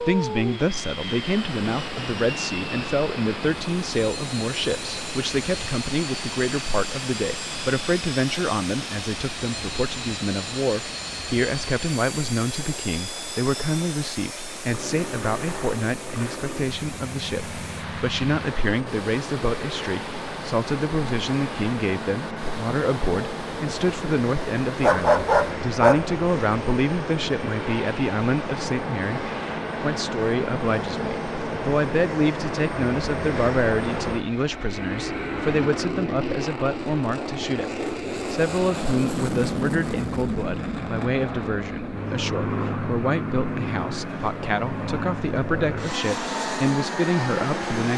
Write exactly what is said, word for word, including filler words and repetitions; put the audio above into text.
Things being thus settled, they came to the mouth of the Red Sea, and fell in with thirteen sail of more ships, which they kept company with the greater part of the day. But afraid to venture on them, as they took them for Portuguese men of war, here, as Captain White was known to the king, they were kindly received, and sate about a fortnight in expectation of the ship. But she not appearing, they raised the boat a streak, salted the provision the king gave them, put water aboard, and stood for the north end of the island, designing to go around, believing the ship might be at the island of Saint Mary, whence story obliges me. Though I beg leave to take notice of their barbarity to the English prisoners, for they would set them up as a butt or mark to shoot at, several of whom were thus murdered in cold blood, by way of diversion, ashore, where White built a house, bought cattle, took off the upper deck of ship, and was fitting her up for the next